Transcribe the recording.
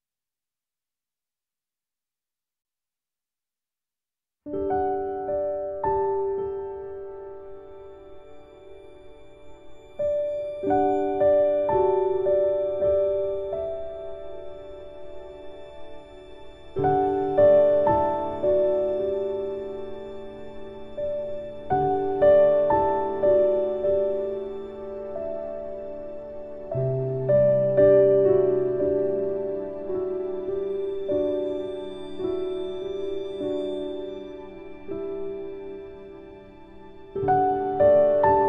(no speech)